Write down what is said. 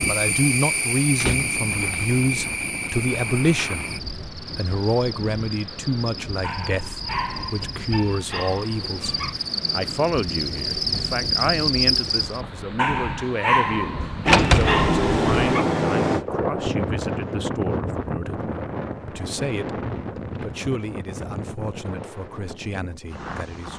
but I do not reason from the abuse to the abolition, an heroic remedy too much like death, which cures all evils. I followed you here. In fact, I only entered this office a minute or two ahead of you. So it was a fine time to cross you visited the store of the Vertical. To say it, but surely it is unfortunate for Christianity that it is